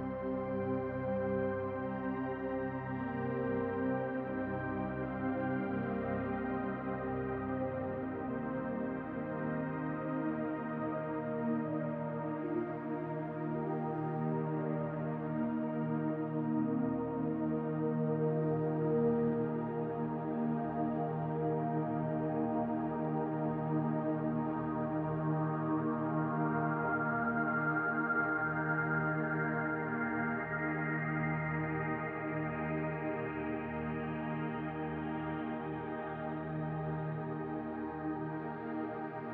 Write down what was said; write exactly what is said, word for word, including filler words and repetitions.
(no speech)